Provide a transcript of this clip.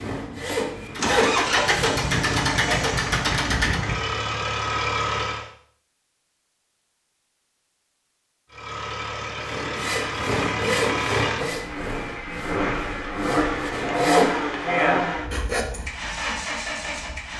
(no speech)